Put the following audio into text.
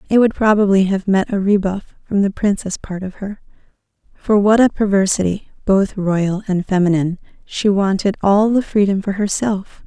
it would probably have met a rebuff from the princess part of her. For what a perversity, both royal and feminine, she wanted all the freedom for herself,